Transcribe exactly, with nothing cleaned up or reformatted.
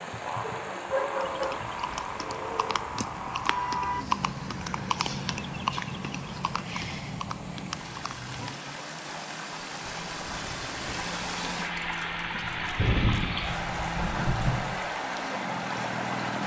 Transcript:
(no speech)